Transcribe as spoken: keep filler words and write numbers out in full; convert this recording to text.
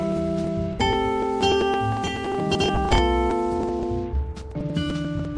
(no speech)